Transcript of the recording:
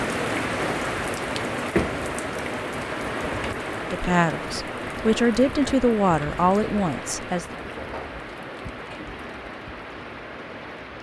The paddles, which are dipped into the water all at once as